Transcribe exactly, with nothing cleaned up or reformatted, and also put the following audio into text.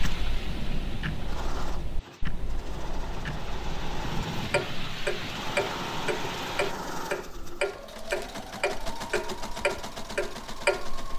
(no speech)